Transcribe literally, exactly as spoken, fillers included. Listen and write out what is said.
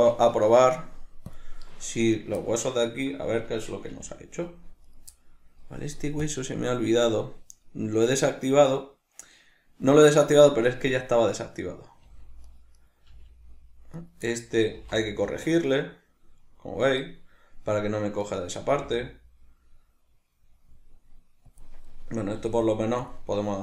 a probar si los huesos de aquí, a ver qué es lo que nos ha hecho. Vale, este hueso se me ha olvidado. Lo he desactivado. No lo he desactivado, pero es que ya estaba desactivado. Este hay que corregirle, como veis, para que no me coja de esa parte. Bueno, esto por lo menos podemos